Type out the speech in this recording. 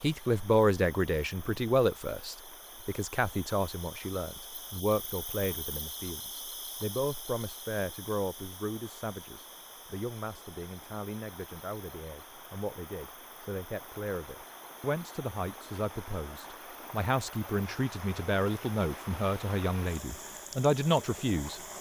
Heathcliff bore his degradation pretty well at first, because Cathy taught him what she learned, and worked or played with him in the fields. They both promised fair to grow up as rude as savages, the young master being entirely negligent out of the age and what they did, so they kept clear of it. I went to the Heights as I proposed. My housekeeper entreated me to bear a little note from her to her young lady, and I did not refuse,